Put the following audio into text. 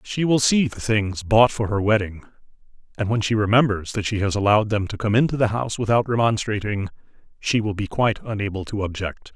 She will see the things bought for her wedding, and when she remembers that she has allowed them to come into the house without remonstrating, she will be quite unable to object.